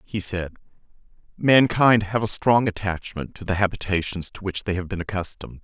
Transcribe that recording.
he said. Mankind have a strong attachment to the habitations to which they have been accustomed.